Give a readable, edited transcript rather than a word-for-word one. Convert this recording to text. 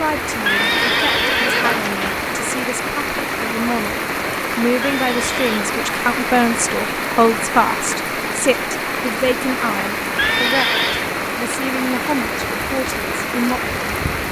described to you the effect it was having me to see this puppet of a monarch, moving by the strings which Count Bernstorff holds fast, sit, with vacant eye, erect, receiving the homage of courtiers who mock him,